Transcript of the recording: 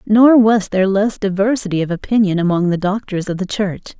nor was there less diversity of opinion among the doctors of the church.